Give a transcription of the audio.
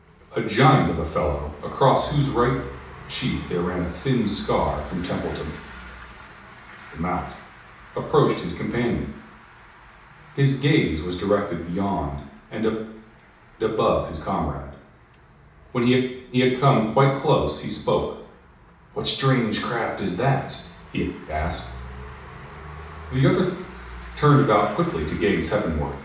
A giant of a fellow, across whose right cheek there ran a thin scar from Templeton. The mouth approached his companion. His gaze was directed beyond and above his comrade. When he had come quite close, he spoke. "What strange craft is that?" he asked. The other turned about quickly to gaze heavenward.